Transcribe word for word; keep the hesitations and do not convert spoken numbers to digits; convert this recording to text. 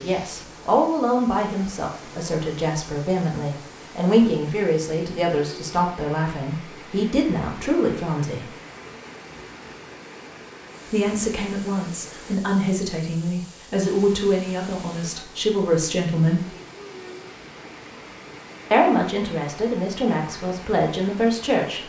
Yes, all alone by himself, asserted Jasper vehemently, and winking furiously to the others to stop their laughing. He did now, truly, Phronsie. The answer came at once, and unhesitatingly, as it would to any other honest, chivalrous gentleman. Very much interested in Mister Maxwell's pledge in the First Church.